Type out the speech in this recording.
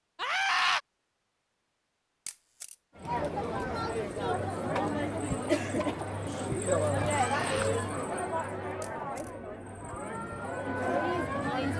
(no speech)